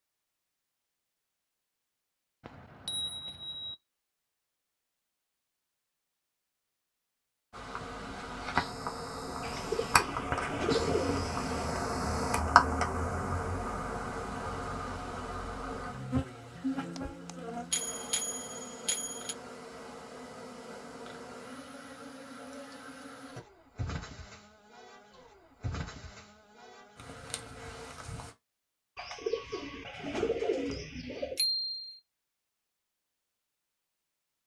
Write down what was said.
(no speech)